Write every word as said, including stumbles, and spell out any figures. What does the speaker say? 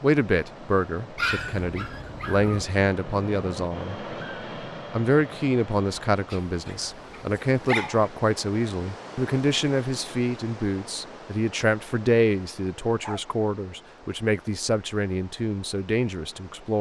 "Wait a bit, Burger," said Kennedy, laying his hand upon the other's arm. "I'm very keen upon this catacomb business, and I can't let it drop quite so easily." The condition of his feet and boots, that he had tramped for days through the tortuous corridors which make these subterranean tombs so dangerous to explore,